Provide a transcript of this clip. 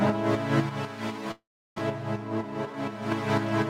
(no speech)